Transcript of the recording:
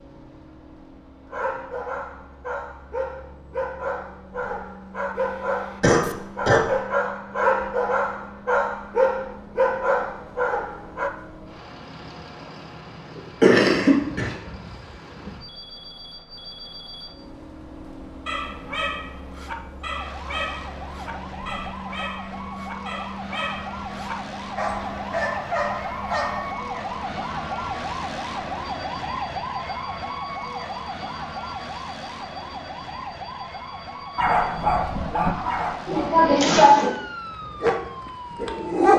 (no speech)